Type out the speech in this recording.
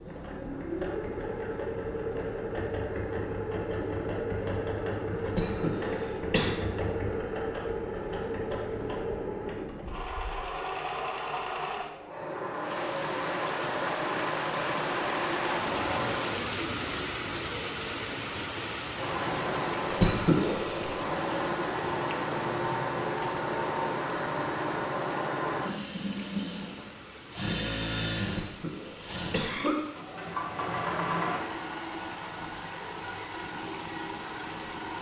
(no speech)